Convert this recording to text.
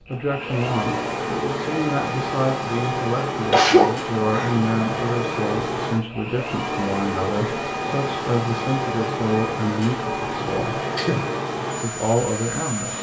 object me on, saying that besides the intellectual source there are in man other souls essentially different from one another, such as the sensitive soul and the nutritive soul, with all other animals.